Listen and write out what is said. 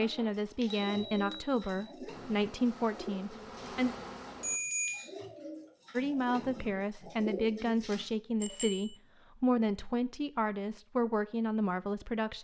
of this began in October 1914, and 30 miles of Paris, and the big guns were shaking the city. More than 20 artists were working on the marvelous production.